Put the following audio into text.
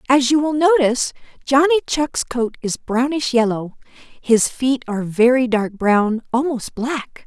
As you will notice, Johnny Chuck's coat is brownish yellow. His feet are very dark brown, almost black.